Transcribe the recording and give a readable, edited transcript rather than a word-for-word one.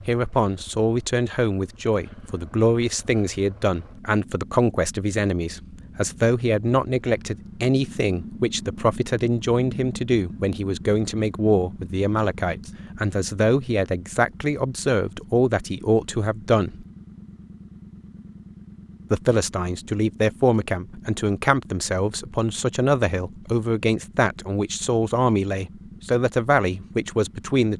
Hereupon Saul returned home with joy for the glorious things he had done, and for the conquest of his enemies, as though he had not neglected anything which the prophet had enjoined him to do when he was going to make war with the Amalekites, and as though he had exactly observed all that he ought to have done. The Philistines to leave their former camp, and to encamp themselves upon such another hill over against that on which Saul's army lay, so that a valley which was between the